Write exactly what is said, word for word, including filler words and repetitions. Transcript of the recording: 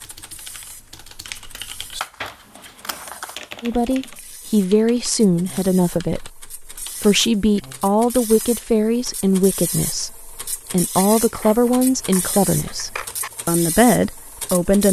Anybody? He very soon had enough of it, for she beat all the wicked fairies in wickedness, and all the clever ones in cleverness. On the bed opened a